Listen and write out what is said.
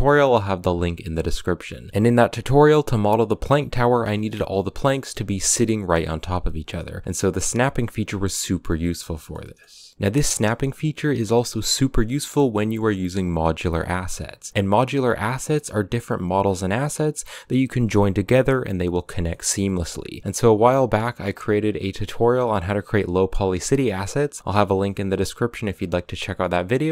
tutorial, I'll have the link in the description. And in that tutorial, to model the plank tower, I needed all the planks to be sitting right on top of each other. And so the snapping feature was super useful for this. Now this snapping feature is also super useful when you are using modular assets. And modular assets are different models and assets that you can join together and they will connect seamlessly. And so a while back I created a tutorial on how to create low poly city assets. I'll have a link in the description if you'd like to check out that video.